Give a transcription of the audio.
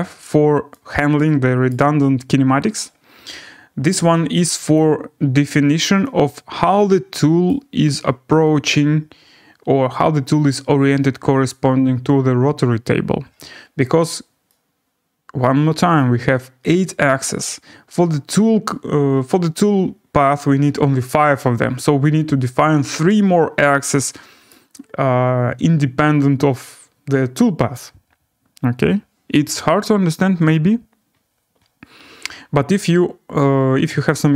for handling the redundant kinematics. This one is for definition of how the tool is approaching or how the tool is oriented corresponding to the rotary table. Because one more time, we have 8 axes. For the tool path, we need only 5 of them. So we need to define 3 more axes independent of the tool path. Okay, it's hard to understand maybe, but if you have some